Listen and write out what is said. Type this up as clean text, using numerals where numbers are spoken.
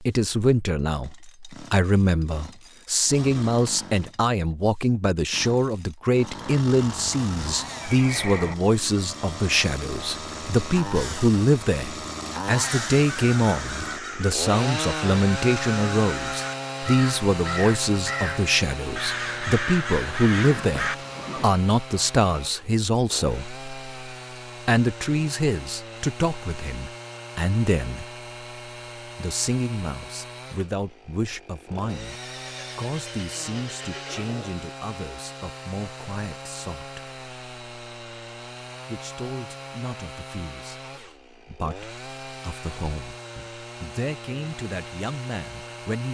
It is winter now. I remember Singing Mouse and I am walking by the shore of the great inland seas. These were the voices of the shadows, the people who lived there. As the day came on, the sounds of lamentation arose. These were the voices of the shadows, the people who lived there. Are not the stars his also, and the trees his, to talk with him? And then the Singing Mouse, without wish of mine, caused these scenes to change into others of more quiet sort, which told not of the fields, but of the home. There came to that young man when he